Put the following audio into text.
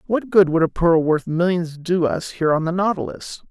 What good would a pearl worth millions do us here on the Nautilus?